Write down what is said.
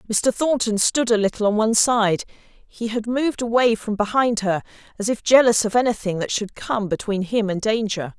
Mr. Thornton stood a little on one side. He had moved away from behind her, as if jealous of anything that should come between him and danger.